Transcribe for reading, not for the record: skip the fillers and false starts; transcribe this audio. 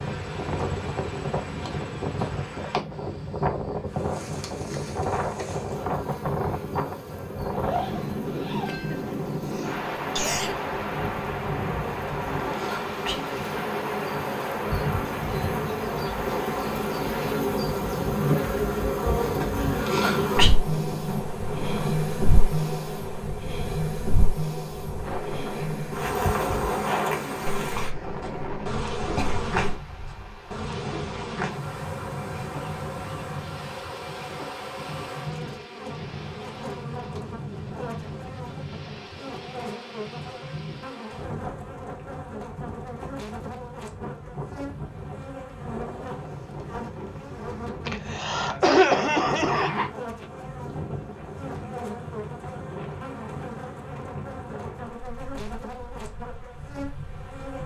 (no speech)